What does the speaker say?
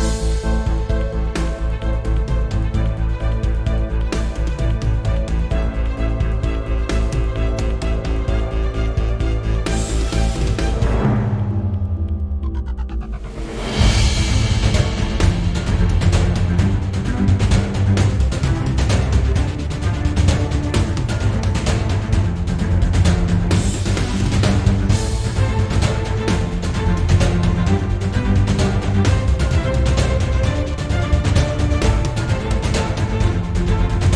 (no speech)